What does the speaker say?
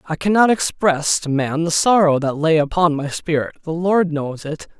I cannot express to man the sorrow that lay upon my spirit. The Lord knows it.